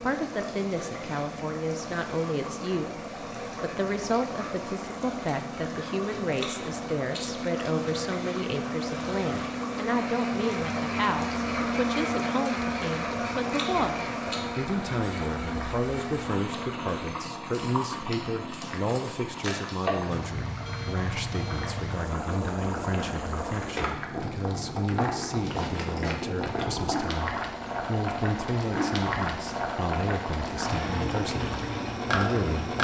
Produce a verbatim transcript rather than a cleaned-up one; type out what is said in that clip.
Part of the thinness of California is not only its youth, but the result of the physical fact that the human race is there spread over so many acres of land. And I don't mean like the house, which isn't home to him, but the walk. Given time, however, the parlors were furnished with carpets, curtains, paper, and all the fixtures of modern luxury. Rash statements regarding undying friendship and affection, because when you next see Abigail Walter at Christmas time, it will have been three nights in the East, while they have been at the State University. And really,